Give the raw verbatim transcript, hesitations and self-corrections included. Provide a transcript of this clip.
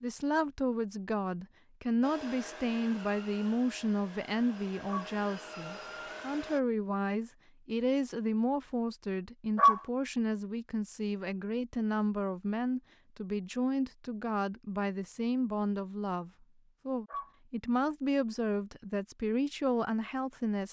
This love towards God cannot be stained by the emotion of envy or jealousy. Contrariwise, it is the more fostered in proportion as we conceive a greater number of men to be joined to God by the same bond of love. four. It must be observed that spiritual unhealthiness